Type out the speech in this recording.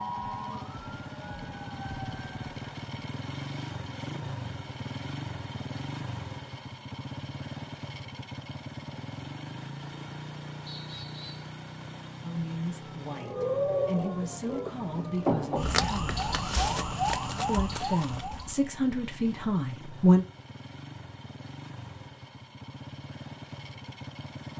means white, and he was so called because he was tall. Black Bell, 600 feet high,